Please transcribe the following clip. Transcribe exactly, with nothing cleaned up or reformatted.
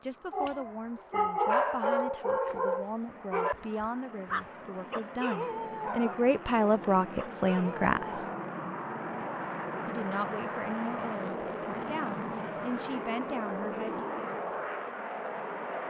Just before the warm sea dropped behind the tops of the walnut grove beyond the river, the work was done, and a great pile of rockets lay on the grass. He did not wait for any more arrows, but sat down, and she bent down her head to